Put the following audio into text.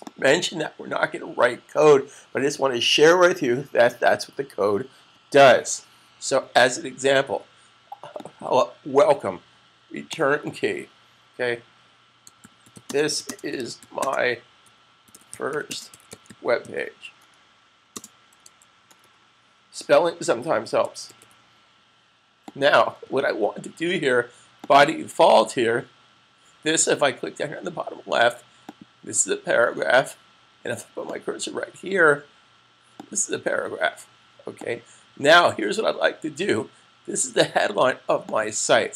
mention that we're not going to write code, but I just want to share with you that that's what the code does. So as an example, welcome, return key. Okay, this is my first web page. Spelling sometimes helps. Now, what I want to do here, by default here, this, if I click down here on the bottom left, this is a paragraph, and if I put my cursor right here, this is a paragraph. Okay, now here's what I'd like to do. This is the headline of my site.